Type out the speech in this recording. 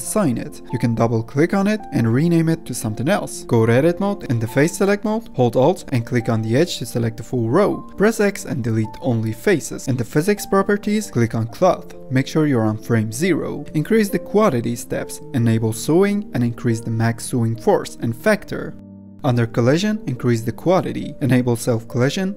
sign it. You can double click on it and rename it to something else. Go to edit mode. In the face select mode, hold Alt and click on the edge to select the full row. Press X and delete only faces. In the physics properties, click on cloth. Make sure you're on frame 0. Increase the quantity steps, enable sewing and increase the max sewing force and factor. Under collision, increase the quantity, enable self collision